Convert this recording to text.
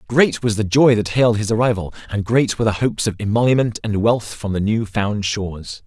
Great was the joy that hailed his arrival, and great were the hopes of emolument and wealth from the new-found shores.